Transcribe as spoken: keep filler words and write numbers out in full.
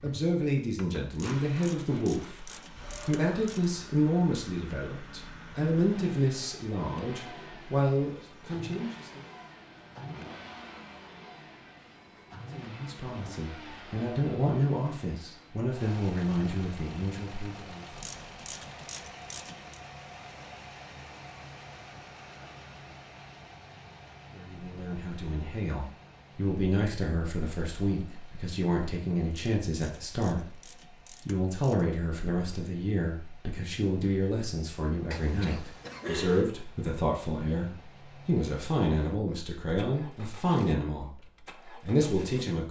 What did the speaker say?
Observe, ladies and gentlemen, the head of the wolf. Combativeness enormously developed, alimentiveness large, while conscientiousness... He's promising. And I don't want no office. One of them will remind you of the angel through the roof. Where you will learn how to inhale. You will be nice to her for the first week, because you aren't taking any chances at the start. You will tolerate her for the rest of the year, because she will do your lessons for you every night. Observed, with a thoughtful air. He was a fine animal, Mister Crayon, a fine animal. And this will teach him a